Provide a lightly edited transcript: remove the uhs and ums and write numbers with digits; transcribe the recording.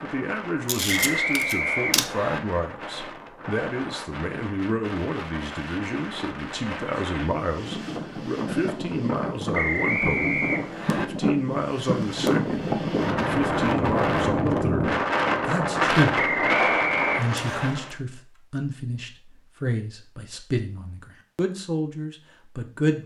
The average was a distance of 45 miles. That is, the man who rode one of these divisions of the 2,000 miles rode 15 miles on one pole, 15 miles on the second, 15 miles on the third. That's true. And she finished her unfinished phrase by spitting on the ground. Good soldiers, but good